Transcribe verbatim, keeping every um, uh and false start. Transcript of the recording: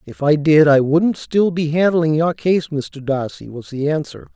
"If I did, I wouldn't still be handling your case, Mister Darcy," was the answer.